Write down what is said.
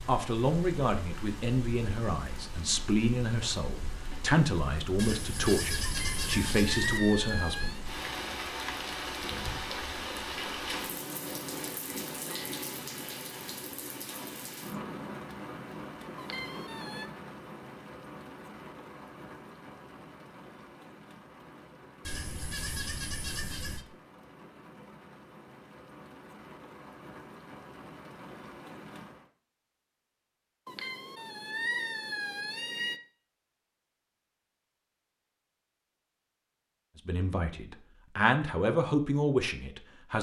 After long regarding it with envy in her eyes and spleen in her soul, tantalized almost to torture, she faces towards her husband. Been invited, and, however hoping or wishing it,